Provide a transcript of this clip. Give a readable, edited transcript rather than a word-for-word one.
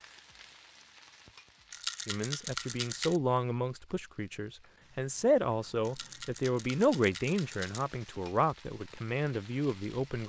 humans after being so long amongst bush creatures, and said also that there would be no great danger in hopping to a rock that would command a view of the open